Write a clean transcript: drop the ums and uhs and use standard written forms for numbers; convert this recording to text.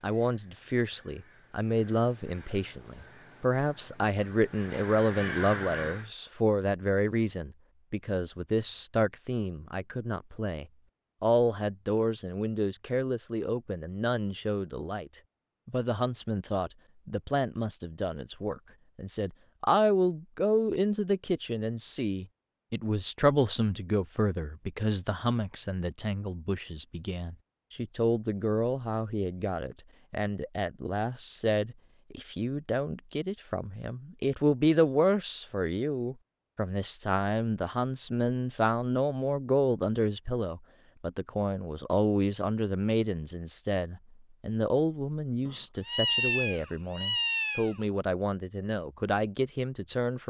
I wanted fiercely. I made love impatiently. Perhaps I had written irrelevant love letters for that very reason, because with this stark theme I could not play. All had doors and windows carelessly open, and none showed a light. But the huntsman thought the plant must have done its work, and said, "I will go into the kitchen and see." It was troublesome to go further, because the hummocks and the tangled bushes began. She told the girl how he had got it, and at last said, "If you don't get it from him, it will be the worse for you." From this time the huntsman found no more gold under his pillow, but the coin was always under the maiden's instead, and the old woman used to fetch it away every morning. Told me what I wanted to know. Could I get him to turn from